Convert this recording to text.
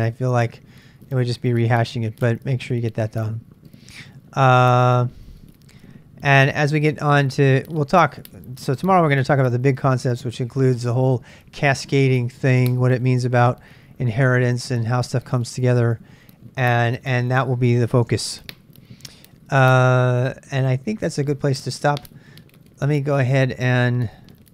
I feel like it would just be rehashing it, but make sure you get that done. And as we get on to, so tomorrow we're going to talk about the big concepts, which includes the whole cascading thing, what it means about inheritance and how stuff comes together. And that will be the focus. And I think that's a good place to stop. Let me go ahead and